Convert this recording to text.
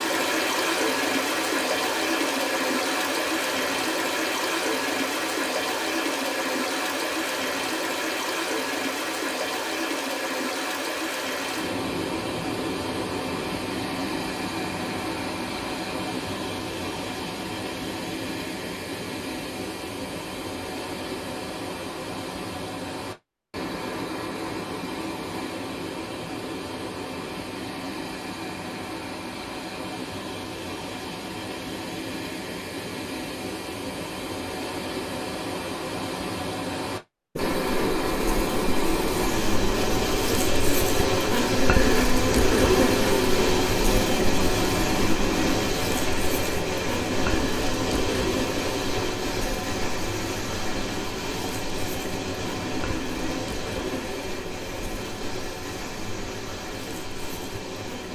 (no speech)